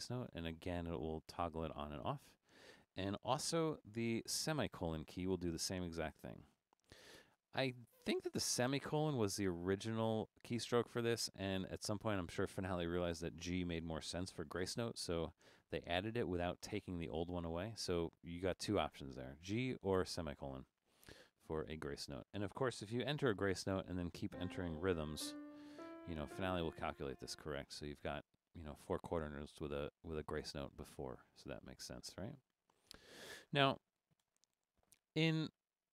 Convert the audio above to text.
text note, and again, it will toggle it on and off. And also the semicolon key will do the same exact thing. I think that the semicolon was the original keystroke for this, and at some point I'm sure Finale realized that G made more sense for Grace Note, so they added it without taking the old one away. So you got two options there, G or semicolon for a Grace Note. And of course, if you enter a Grace Note and then keep entering rhythms, you know, Finale will calculate this correct. So you've got, you know, 4 quarter notes with a Grace Note before, so that makes sense, right? Now, in